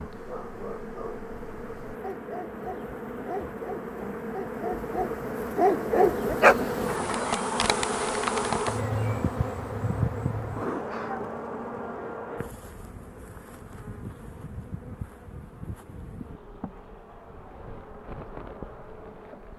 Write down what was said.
(no speech)